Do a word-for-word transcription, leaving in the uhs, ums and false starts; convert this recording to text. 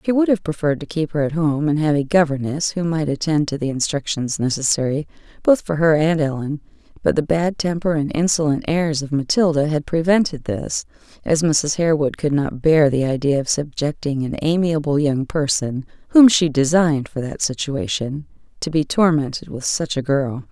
He would have preferred to keep her at home and have a governess who might attend to the instructions necessary, both for her and Ellen, but the bad temper and insolent airs of Matilda had prevented this, as Missus Harewood could not bear the idea of subjecting an amiable young person, whom she designed for that situation, to be tormented with such a girl.